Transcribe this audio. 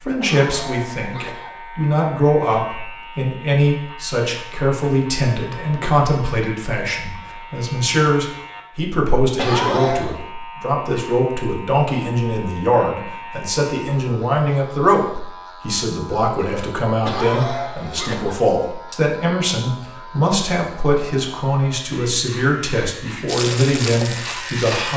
Friendships, we think, do not grow up in any such carefully tended and contemplated fashion as Monsieur's. He proposed to hitch a rope to it, drop this rope to a donkey engine in the yard, and set the engine winding up the rope. He said the block would have to come out then, and the steeple fall. That Emerson must have put his cronies to a severe test before admitting them to the